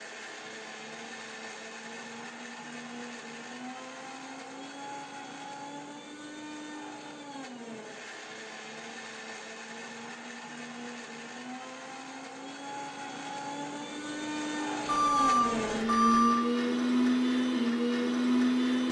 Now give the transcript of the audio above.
(no speech)